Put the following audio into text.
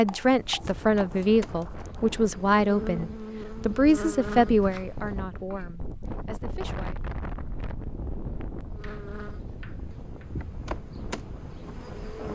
had drenched the front of the vehicle, which was wide open. The breezes of February are not warm. As the fishwife